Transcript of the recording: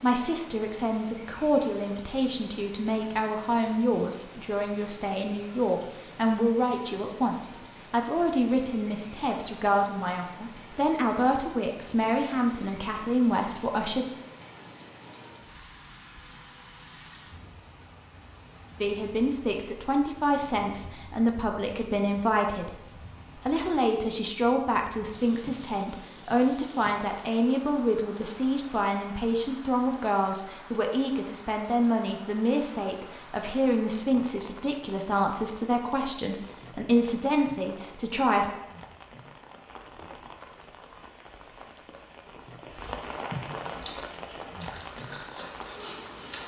My sister extends a cordial invitation to you to make our home yours during your stay in New York, and will write you at once. I've already written Miss Tebbs regarding my offer." Then Alberta Wicks, Mary Hampton, and Kathleen West were ushered. The fee had been fixed at 25 cents, and the public had been invited. A little later she strolled back to the Sphinx's tent, only to find that amiable Riddle besieged by an impatient throng of girls who were eager to spend their money for the mere sake of hearing the Sphinx's ridiculous answers to their question, and incidentally to try if